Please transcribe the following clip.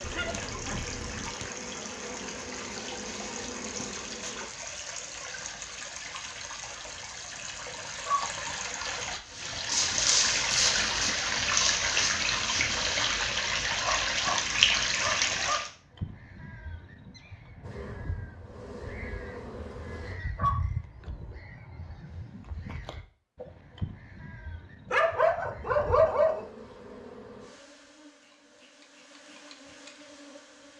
(no speech)